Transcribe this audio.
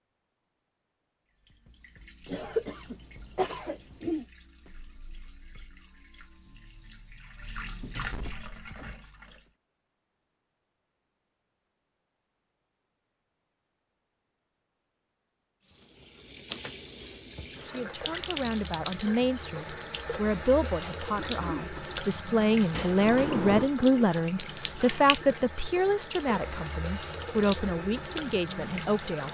She had turned her roundabout onto Main Street, where a billboard had caught her eye, displaying in glaring red and blue lettering the fact that the Peerless Dramatic Company would open a week's engagement in Oakdale